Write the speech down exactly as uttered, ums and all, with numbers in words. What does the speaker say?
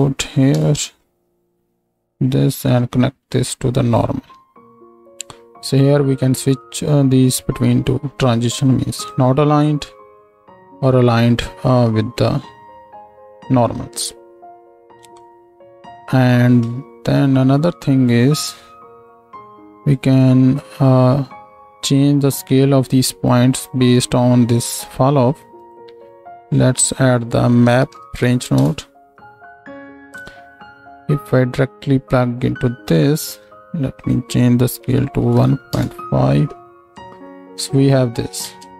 put here this and connect this to the normal. So here we can switch uh, these between two. Transition means not aligned or aligned uh, with the normals. And then another thing is we can uh, change the scale of these points based on this fall off. Let's add the map range node. If I directly plug into this, let me change the scale to one point five. So we have this.